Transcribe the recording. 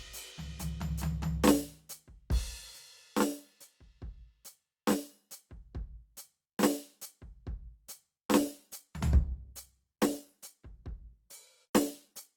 (no speech)